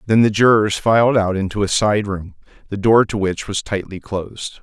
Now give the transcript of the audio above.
Then the jurors filed out into a side room, the door to which was tightly closed.